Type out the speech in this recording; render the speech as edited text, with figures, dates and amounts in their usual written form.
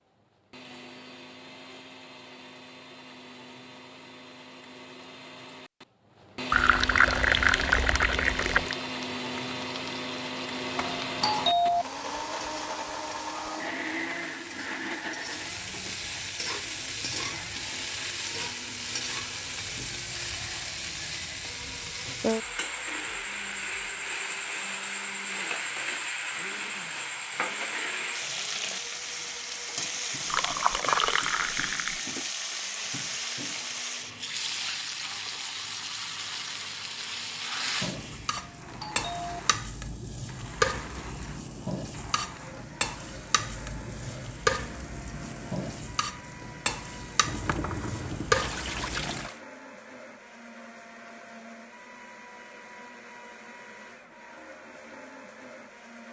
(no speech)